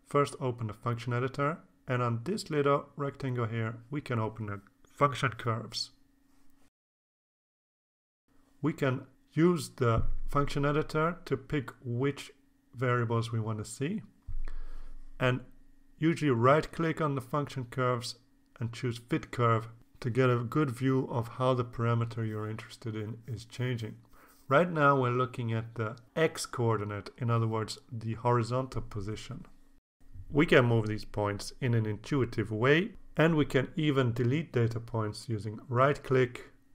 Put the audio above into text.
First open the function editor, and on this little rectangle here we can open the function curves. We can use the function editor to pick which variables we want to see, and usually right click on the function curves and choose fit curve to get a good view of how the parameter you're interested in is changing. Right now we're looking at the x coordinate, in other words the horizontal position. We can move these points in an intuitive way, and we can even delete data points using right click